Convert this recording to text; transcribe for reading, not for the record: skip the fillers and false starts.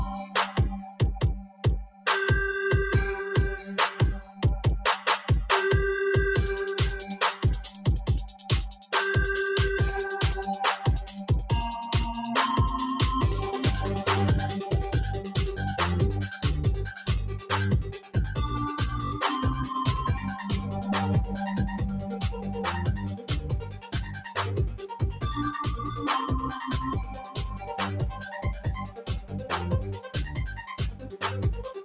(no speech)